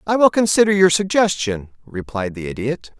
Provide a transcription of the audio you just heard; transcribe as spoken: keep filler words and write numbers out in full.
"I will consider your suggestion," replied the idiot.